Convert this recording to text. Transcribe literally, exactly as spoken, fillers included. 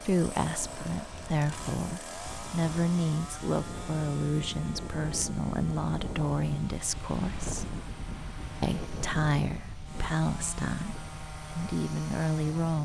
True aspirant, therefore, never needs look for illusions personal and laudatory in discourse. Like Tyre, Palestine, and even early Rome.